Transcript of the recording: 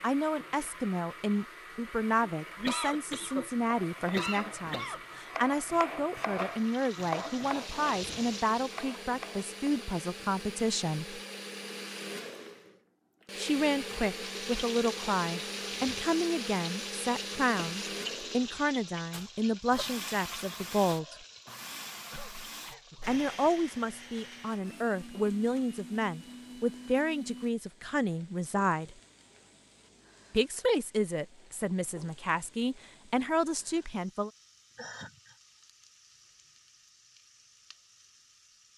I know an Eskimo in Upernavik who sends to Cincinnati for his neckties. And I saw a goat herder in Uruguay who won a prize in a Battle Creek breakfast food puzzle competition. She ran quick with a little cry, and coming again sat crowned, incarnadine in the blushing depths of the gold. And there always must be on an earth where millions of men, with varying degrees of cunning, reside. "Pig's face, is it?" said Mrs. McCaskey, and hurled a stew pan full.